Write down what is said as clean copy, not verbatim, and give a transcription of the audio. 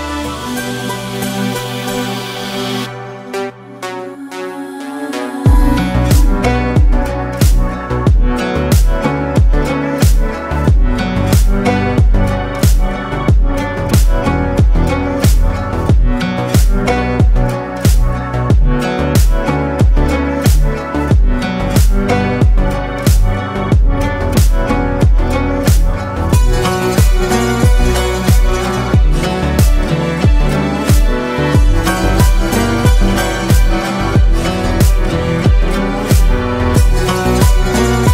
(no speech)